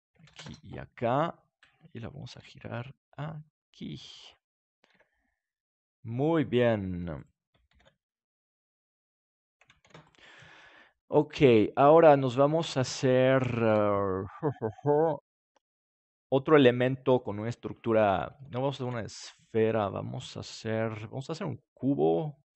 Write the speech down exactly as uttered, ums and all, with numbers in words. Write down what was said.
aquí y acá. Y la vamos a girar aquí. Muy bien. Ok, ahora nos vamos a hacer uh, otro elemento con una estructura. No vamos a hacer una esfera, vamos a hacer, vamos a hacer un cubo